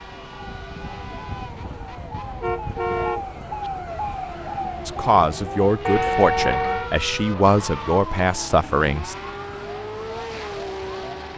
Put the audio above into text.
Cause of your good fortune, as she was of your past sufferings.